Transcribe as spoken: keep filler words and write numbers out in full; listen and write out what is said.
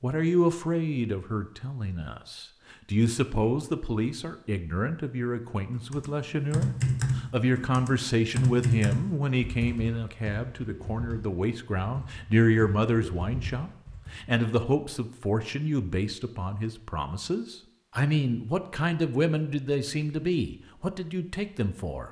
What are you afraid of her telling us? Do you suppose the police are ignorant of your acquaintance with Lacheneur? Of your conversation with him when he came in a cab to the corner of the waste ground near your mother's wine shop? And of the hopes of fortune you based upon his promises? I mean, what kind of women did they seem to be? What did you take them for?